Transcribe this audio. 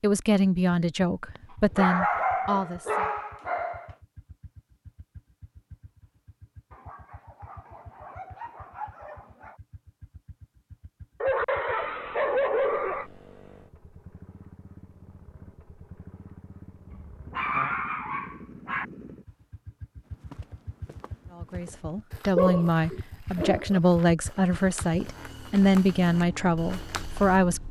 It was getting beyond a joke. But then, all this... all graceful, doubling my objectionable legs out of her sight, and then began my trouble, for I was